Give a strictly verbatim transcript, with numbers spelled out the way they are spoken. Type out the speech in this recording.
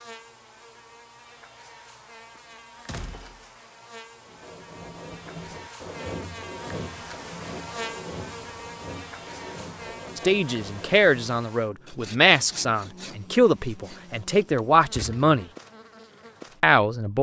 Stages and carriages on the road with masks on, and kill the people and take their watches and money. Cows and a boy